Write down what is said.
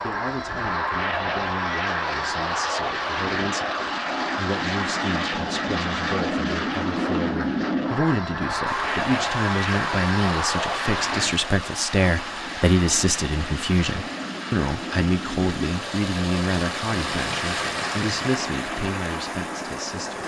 All the time I cannot help wondering why it is so necessary for her to win something, and what new schemes perhaps sprang into birth in her ever-full room. I wanted to do so, but each time was met by me with such a fixed, disrespectful stare that he desisted in confusion. In general, I'd meet coldly, greeting me in rather haughty fashion, and dismiss me to pay my respects to his sister.